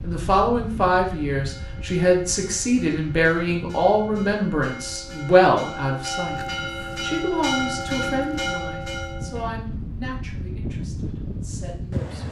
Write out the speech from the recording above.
In the following 5 years, she had succeeded in burying all remembrance well out of sight. "She belongs to a friend of mine, so I'm naturally interested," said Nurse.